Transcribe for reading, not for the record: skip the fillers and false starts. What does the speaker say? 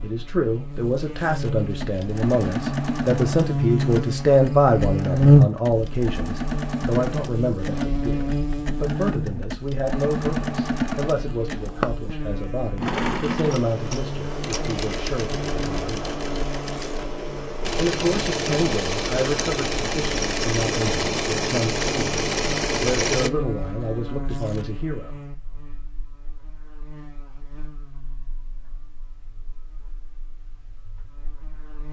It is true, there was a tacit understanding among us that the Centipedes were to stand by one another on all occasions, though I don't remember that they did. But further than this we had no purpose, unless it was to accomplish as a body the same amount of mischief which we were sure to do as a group. In the course of 10 days I recovered sufficiently from my injuries with some speed, where for a little while I was looked upon as a hero.